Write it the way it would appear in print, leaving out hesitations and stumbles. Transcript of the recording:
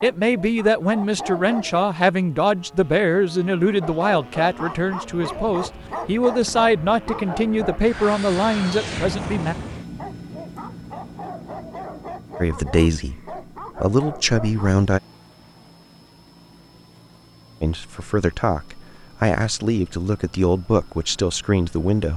It may be that when Mr. Renshaw, having dodged the bears and eluded the wildcat, returns to his post, he will decide not to continue the paper on the lines at presently mapped. Of the daisy, a little chubby, round-eyed. And for further talk, I asked leave to look at the old book which still screened the window.